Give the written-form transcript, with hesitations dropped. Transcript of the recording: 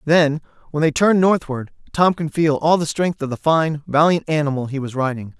Then, when they turned northward, Tom could feel all the strength of the fine, valiant animal he was riding.